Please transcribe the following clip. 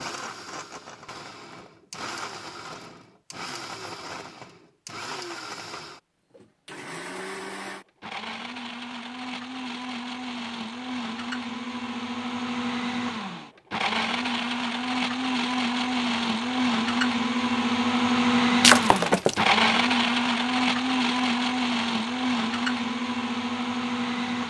(no speech)